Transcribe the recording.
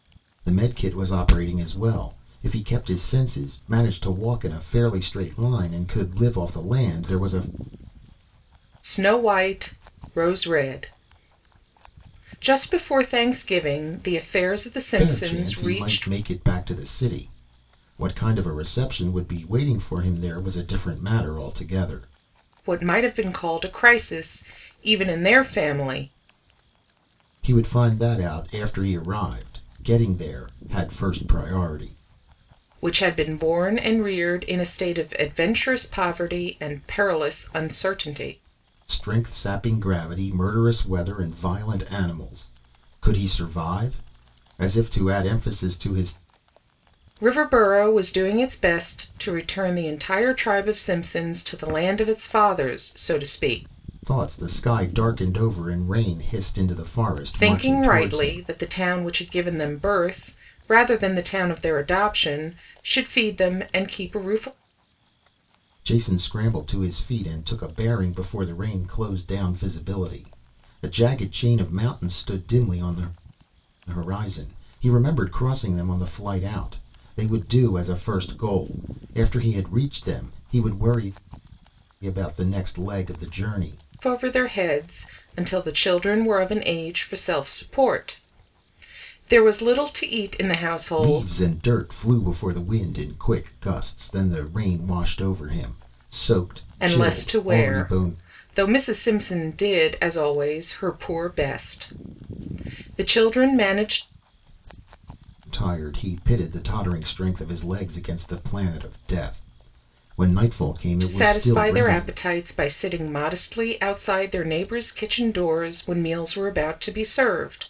The medikit was operating as well. If he kept his senses, managed to walk in a fairly straight line, and could live off the land, there was a... Snow White, Rose Red. Just before Thanksgiving, the affairs of the Simpsons reached... He might make it back to the city. What kind of a reception would be waiting for him there was a different matter altogether. What might have been called a crisis, even in their family. He would find that out after he arrived. Getting there had first priority. Which had been born and reared in a state of adventurous poverty and perilous uncertainty. Strength-sapping gravity, murderous weather, and violent animals. Could he survive? As if to add emphasis to his... Riverboro was doing its best to return the entire tribe of Simpsons to the land of its fathers, so to speak. Thoughts, the sky darkened over and rain hissed into the forest. Thinking rightly that the town which had given them birth, rather than the town of their adoption, should feed them and keep a roof. Jason scrambled to his feet and took a bearing before the rain closed down visibility. A jagged chain of mountains stood dimly on the horizon. He remembered crossing them on the flight out. They would do as a first goal. After he had reached them, he would worry about the next leg of the journey. Over their heads until the children were of an age for self-support. There was little to eat in the household. Leaves and dirt flew before the wind in quick gusts. Then the rain washed over him, soaked, and chilled, less to wear, though Mrs. Simpson did, as always, her poor best. The children managed. Tired, he pitted the tottering strength of his legs against the planet of death. When nightfall came, it was satisfy their appetites by sitting modestly outside their neighbors' kitchen doors when meals were about to be served.